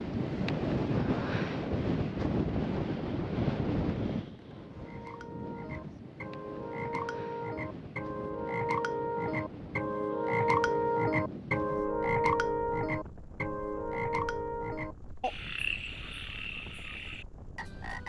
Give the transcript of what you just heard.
(no speech)